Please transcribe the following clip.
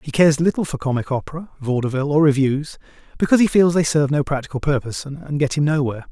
He cares little for comic opera, vaudeville or reviews because he feels they serve no practical purpose and get him nowhere.